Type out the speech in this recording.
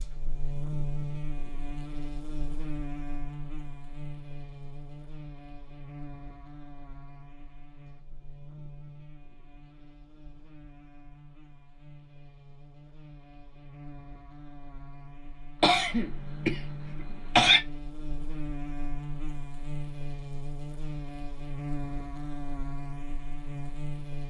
(no speech)